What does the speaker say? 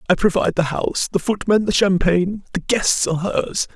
I provide the house, the footmen, the champagne. The guests are hers.